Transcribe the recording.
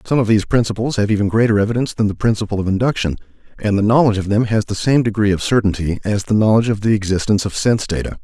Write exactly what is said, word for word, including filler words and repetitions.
Some of these principles have even greater evidence than the principle of induction, and the knowledge of them has the same degree of certainty as the knowledge of the existence of sense data.